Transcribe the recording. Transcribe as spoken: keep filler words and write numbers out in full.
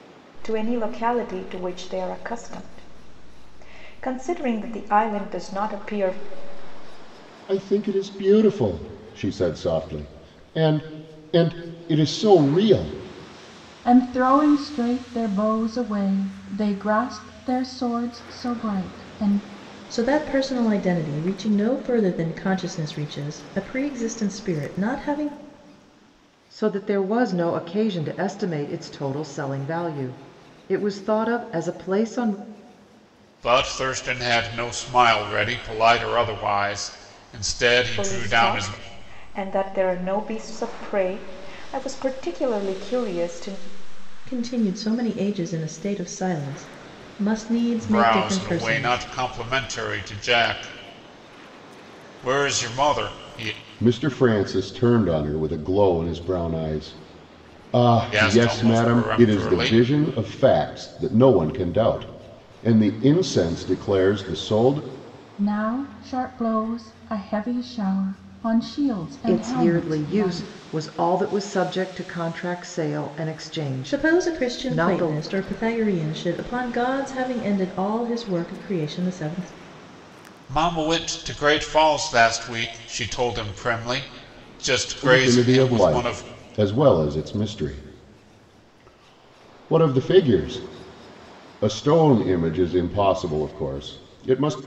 to any locality to which they are accustomed. Considering that the island does not appear... I think it is beautiful, she said softly, and, and it is so real. And throwing straight their bows away, they grasped their swords so bright, and... So that personal identity, reaching no further than consciousness reaches, a pre-existent spirit not having... So that there was no occasion to estimate its total selling value. It was thought of as a place on... But Thurston had no smile ready, polite or otherwise. Instead, he drew down his... And that there are no beasts of prey. I was particularly curious to... Continued so many ages in a state of silence, must needs make different persons. In a way not complimentary to Jack. Where is your mother? He... Mister Francis turned on her with a glow in his brown eyes. Ah, yes, madam, it is the vision of facts that no one can doubt. And the incense declares the soul... Now sharp blows a heavy shower on shields and its yearly use was all that was subject to contract sale and exchange. Suppose a Christian Not Platonist the... or Pythagorean should, upon God's having ended all his work of creation the seventh... Mama went to Great Falls last week, she told him primly. Just grazing him with one of... as well as its mystery. What of the figures? A stone image is impossible, of course. It must